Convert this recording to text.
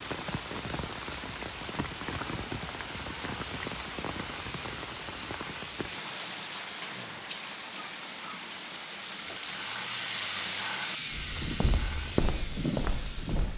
(no speech)